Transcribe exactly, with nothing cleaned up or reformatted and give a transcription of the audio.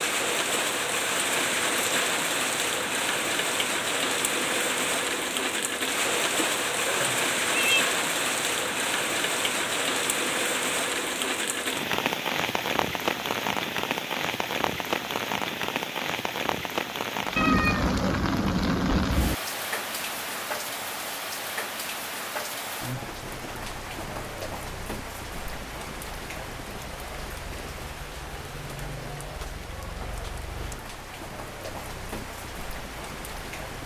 (no speech)